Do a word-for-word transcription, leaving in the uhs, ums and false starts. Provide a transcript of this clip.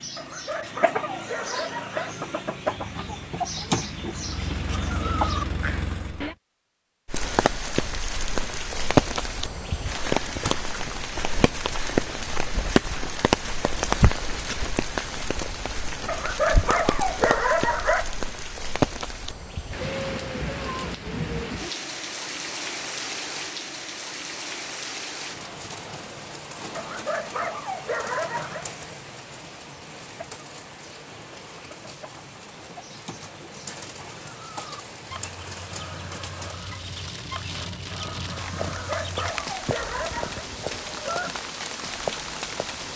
(no speech)